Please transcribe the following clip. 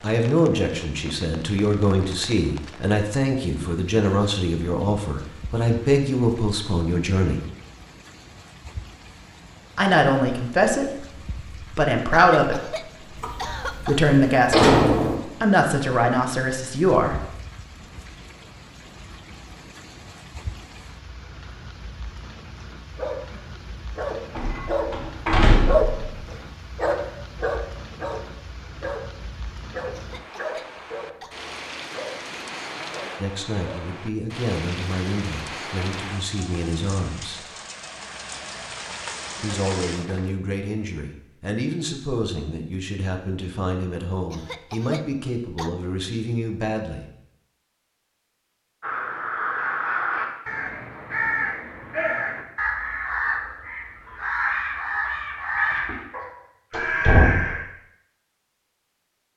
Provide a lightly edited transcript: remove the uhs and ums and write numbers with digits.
I have no objection, she said, to your going to sea, and I thank you for the generosity of your offer, but I beg you will postpone your journey. I not only confess it, but am proud of it, returned McCaskill. I'm not such a rhinoceros as you are. Next night he would be again under my window, ready to receive me in his arms. He's already done you great injury, and even supposing that you should happen to find him at home, he might be capable of receiving you badly.